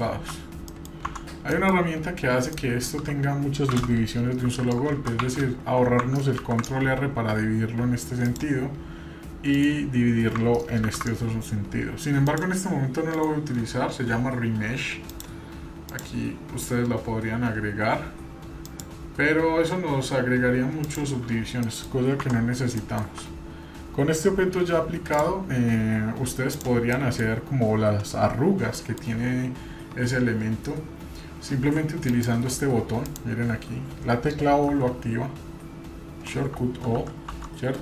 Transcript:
Hay una herramienta que hace que esto tenga muchas subdivisiones de un solo golpe, es decir, ahorrarnos el control R para dividirlo en este sentido y dividirlo en este otro sentido. Sin embargo, en este momento no lo voy a utilizar, se llama Remesh. Aquí ustedes la podrían agregar, pero eso nos agregaría muchas subdivisiones, cosa que no necesitamos. Con este objeto ya aplicado, ustedes podrían hacer como las arrugas que tiene ese elemento, simplemente utilizando este botón. Miren aquí, la tecla O lo activa, Shortcut O, ¿cierto?